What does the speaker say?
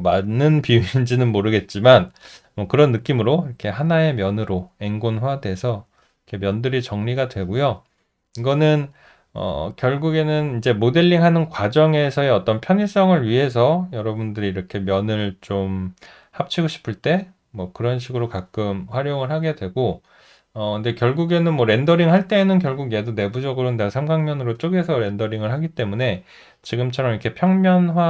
맞는 비유인지는 모르겠지만 뭐 그런 느낌으로 이렇게 하나의 면으로 앵곤화돼서 이렇게 면들이 정리가 되고요. 이거는 결국에는 이제 모델링 하는 과정에서의 어떤 편의성을 위해서 여러분들이 이렇게 면을 좀 합치고 싶을 때 뭐 그런 식으로 가끔 활용을 하게 되고, 근데 결국에는 뭐 렌더링 할 때는 결국 얘도 내부적으로는 다 삼각면으로 쪼개서 렌더링을 하기 때문에 지금처럼 이렇게 평면화